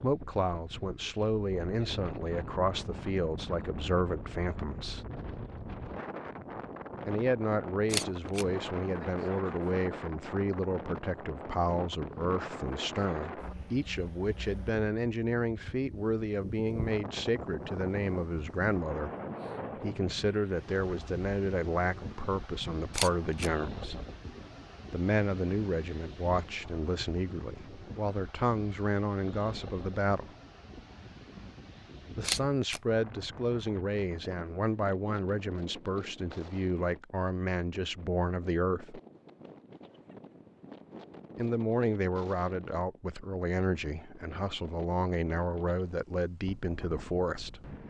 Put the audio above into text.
Smoke clouds went slowly and insolently across the fields like observant phantoms. And he had not raised his voice when he had been ordered away from 3 little protective piles of earth and stone, each of which had been an engineering feat worthy of being made sacred to the name of his grandmother. He considered that there was denoted a lack of purpose on the part of the generals. The men of the new regiment watched and listened eagerly, while their tongues ran on in gossip of the battle. The sun spread disclosing rays, and one by one regiments burst into view like armed men just born of the earth. In the morning they were routed out with early energy and hustled along a narrow road that led deep into the forest.